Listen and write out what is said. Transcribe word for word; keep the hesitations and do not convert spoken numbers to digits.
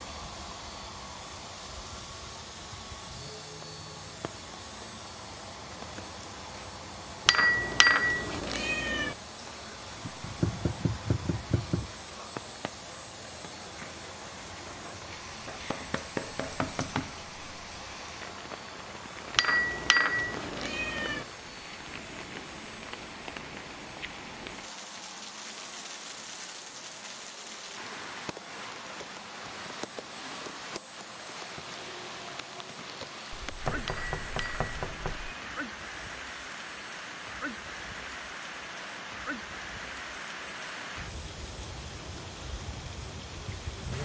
(no speech)